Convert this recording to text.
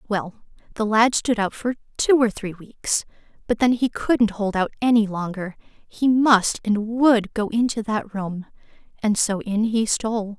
Well, the lad stood out for 2 or 3 weeks, but then he couldn't hold out any longer. He must and would go into that room, and so in he stole.